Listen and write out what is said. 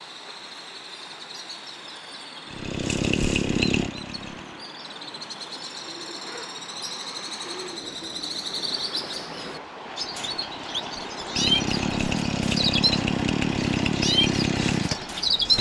(no speech)